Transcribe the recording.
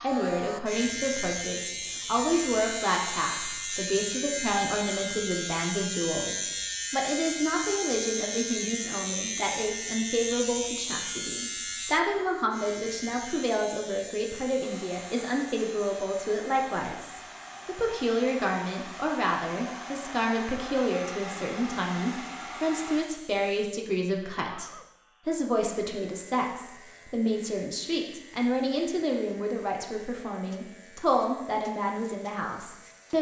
Edward, according to their portraits, always wore a flat cap, the base of the crown ornamented with bands of jewels. But it is not the religion of the Hindus only that is unfavorable to chastity. That of Mohammed, which now prevails over a great part of India, is unfavorable to it likewise. The peculiar garment, or rather, this garment peculiar to a certain Tani, runs through its various degrees of cut. His voice betrayed his sex. The maidservant shrieked, and running into the room where the rites were performing, told that a man was in the house. The